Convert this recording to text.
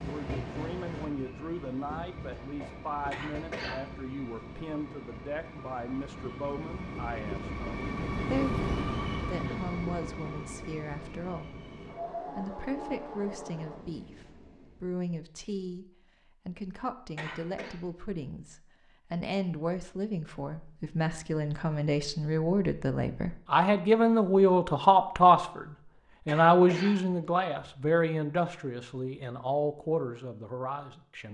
through the agreement when you drew the knife at least 5 minutes after you were pinned to the deck by Mr. Bowman? I asked Hum. That Hum was woman's sphere after all, and the perfect roasting of beef, brewing of tea, and concocting of delectable puddings, an end worth living for, if masculine commendation rewarded the labor. I had given the wheel to Hop Tossford, and I was using the glass very industriously in all quarters of the horizon.